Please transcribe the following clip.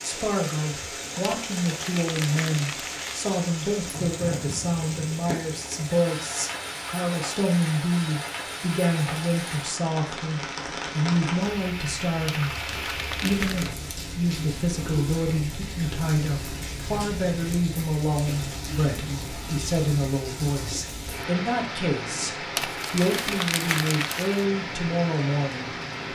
Spargo, walking the two old men, saw them both quiver at the sound, and Myers' bolts, Harlestone indeed, began to whimper softly, and you've no way to starve him. Even if you've the physical ability to keep him tied up, far better leave him alone, Breton, he said in a low voice. In that case, the opening will be made early tomorrow morning.